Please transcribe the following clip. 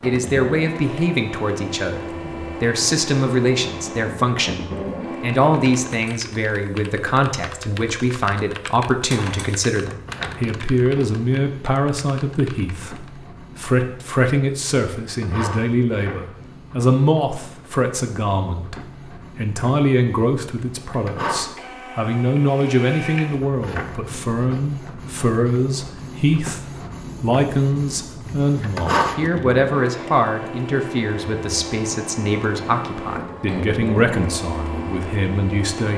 It is their way of behaving towards each other, their system of relations, their function. And all these things vary with the context in which we find it opportune to consider them. He appeared as a mere parasite of the heath, fretting its surface in his daily labour, as a moth frets a garment, entirely engrossed with its products, having no knowledge of anything in the world but fern, furze, heath, lichens, and moss. Here, whatever is hard interferes with the space its neighbours occupy. In getting reconciled with him and Eustace,